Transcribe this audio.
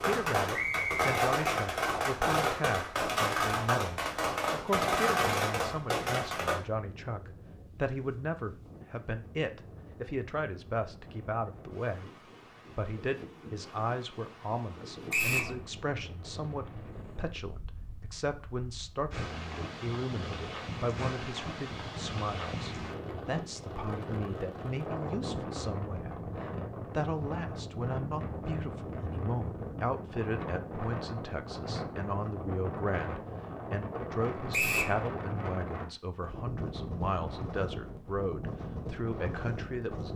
Peter Rabbit and Johnny Chuck were playing tag on the Green Meadows. Of course, Peter Pan was so much faster than Johnny Chuck that he would never have been it if he had tried his best to keep out of the way. But he did. His eyes were ominous, and his expression somewhat petulant, except when startlingly illuminated by one of his frequent smiles. "That's the part of me that may be useful somewhere. That'll last when I'm not beautiful anymore." Outfitted at points in Texas and on the Rio Grande, and drove his cattle and wagons over hundreds of miles of desert road through a country that was